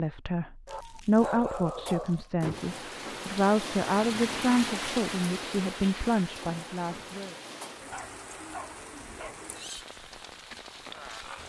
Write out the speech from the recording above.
left her. No outward circumstances had roused her out of the trance of thought in which she had been plunged by his last words.